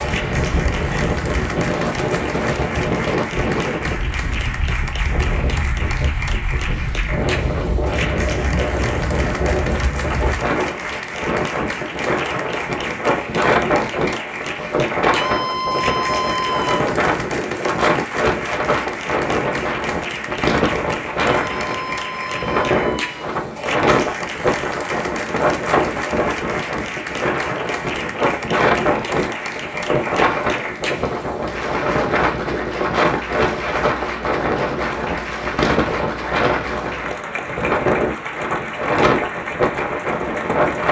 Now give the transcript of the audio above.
(no speech)